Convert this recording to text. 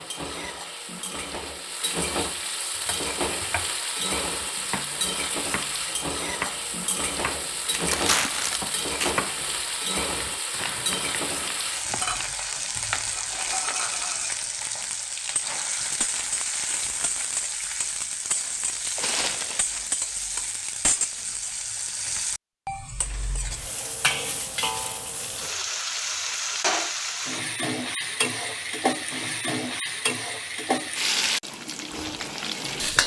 (no speech)